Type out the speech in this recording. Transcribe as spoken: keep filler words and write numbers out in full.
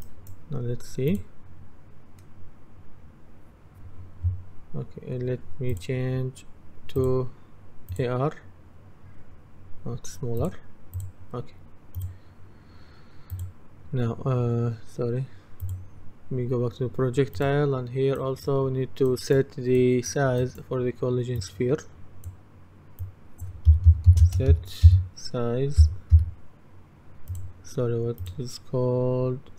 Now let's see. Okay, let me change to A R, not smaller. Okay, now uh, sorry, let me go back to the projectile, and here also we need to set the size for the collision sphere. Set size, sorry, what is called